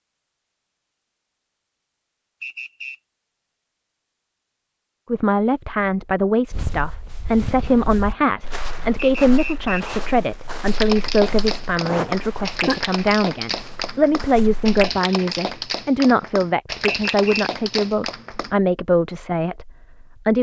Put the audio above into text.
with my left hand by the waist stuff, and set him on my hat, and gave him little chance to tread it, until he spoke of his family and requested to come down again. Let me play you some goodbye music, and do not feel vexed because I would not take your boat. I make bold to say it.